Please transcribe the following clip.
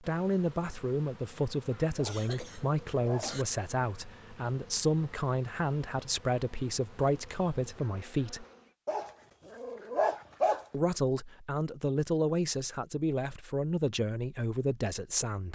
Down in the bathroom at the foot of the debtor's wing, my clothes were set out, and some kind hand had spread a piece of bright carpet for my feet. Rattled, and the little oasis had to be left for another journey over the desert sand.